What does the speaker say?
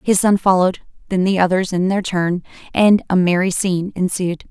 His son followed, then the others in their turn, and a merry scene ensued.